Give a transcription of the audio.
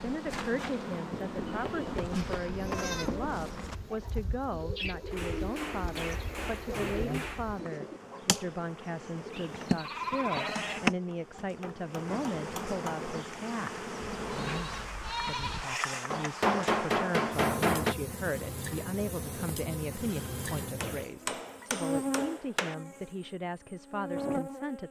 Then it occurred to him that the proper thing for a young man in love was to go, not to his own father, but to the lady's father. Mr. Boncassen stood stock still, and in the excitement of the moment, pulled out his hat. Said Miss Hathaway, he was so much perturbed by the news she had heard as to be unable to come to any opinion on the point just raised. Well, it seemed to him that he should ask his father's consent at